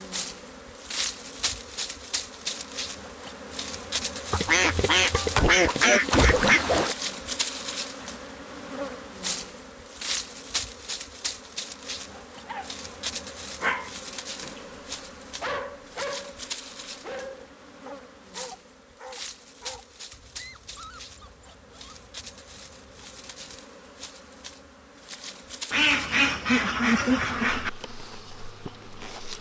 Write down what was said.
(no speech)